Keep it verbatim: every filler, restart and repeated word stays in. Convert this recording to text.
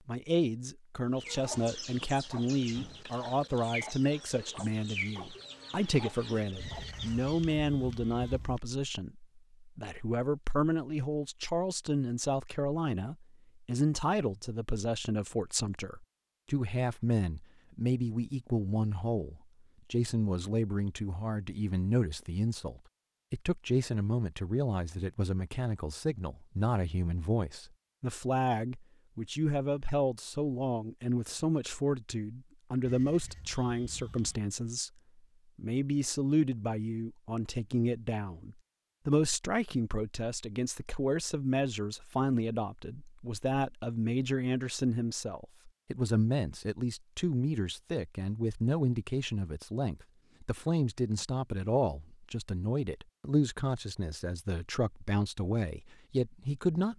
My aides, Colonel Chestnut and Captain Lee, are authorized to make such demand of you. I take it for granted. No man will deny the proposition that whoever permanently holds Charleston in South Carolina is entitled to the possession of Fort Sumter. Two half men, maybe we equal one whole. Jason was laboring too hard to even notice the insult. It took Jason a moment to realize that it was a mechanical signal, not a human voice. The flag, which you have upheld so long and with so much fortitude under the most trying circumstances, may be saluted by you on taking it down. The most striking protest against the coercive measures finally adopted was that of Major Anderson himself. It was immense, at least two meters thick, and with no indication of its length. The flames didn't stop it at all, just annoyed it, lose consciousness as the truck bounced away, yet he could not